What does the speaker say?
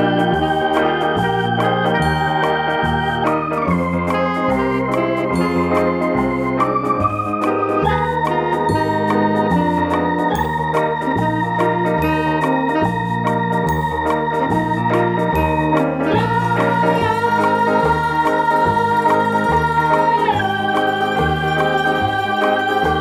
(no speech)